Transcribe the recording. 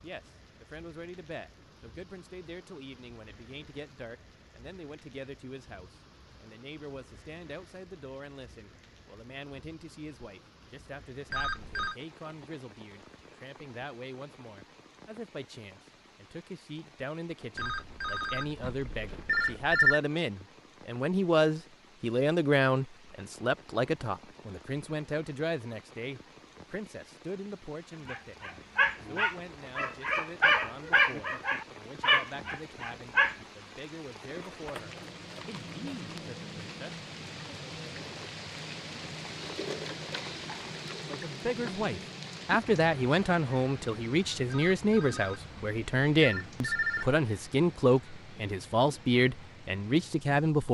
Yes, the friend was ready to bet, so Gudbrand stayed there till evening when it began to get dark, and then they went together to his house. And the neighbor was to stand outside the door and listen, while the man went in to see his wife. Just after this happened came Hakon Grizzlebeard, tramping that way once more, as if by chance, and took his seat down in the kitchen like any other beggar. She had to let him in, and when he lay on the ground and slept like a top. When the prince went out to drive the next day, the princess stood in the porch and looked at him. So it went now just as it had gone before, and when she got back to the cabin, the beggar was there before her. "Indeed," said the princess. Like a beggar's wife. After that he went on home till he reached his nearest neighbor's house, where he turned in, put on his skin cloak and his false beard, and reached the cabin before